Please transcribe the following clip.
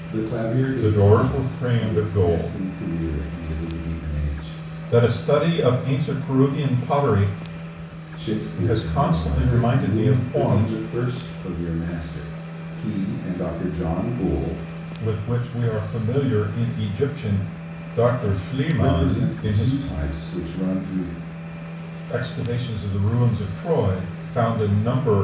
The doors were framed with gold. That a study of ancient Peruvian pottery has constantly reminded me of forms he and Dr. John Gould, with which we are familiar in Egyptian, Dr. Schliemann in his types which run through excavations of the ruins of Troy found a number